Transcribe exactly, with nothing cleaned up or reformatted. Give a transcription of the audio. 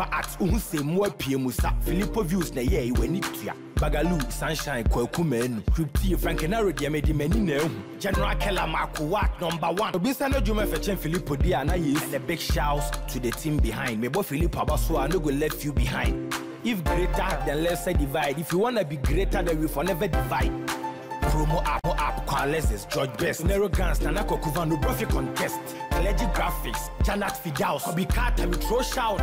Ax unse mo apie musa Filippo views na ye we nitua Bagalu sunshine kwaku menu Crypti Frankenaro dia me di mani na ehu General Kella Marco Wat number one Obisa no dwuma fechen Filippo dia na yes and a big shout to the team behind me bo Filippo abaso I no go left you behind if greater then lesser divide if you wanna be greater then we for never divide promo app app qualities George Best Nero Gans na kokuva no profit contest Legend graphics Janat Fidaus Obi Kata me throw shout